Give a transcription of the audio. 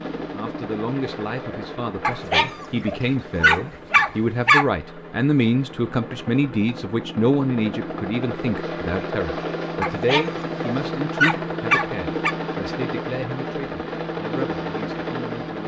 After the longest life of his father possible, he became pharaoh. He would have the right and the means to accomplish many deeds of which no one in Egypt could even think without terror. But today he must in truth have a care, lest they declare him a traitor, a rebel against the fundamental